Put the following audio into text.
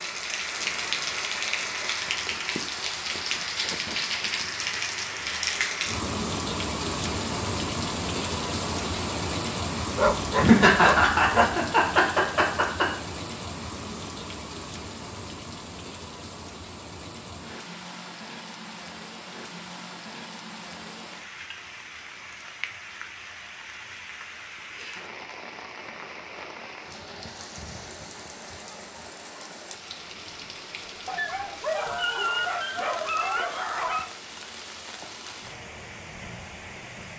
(no speech)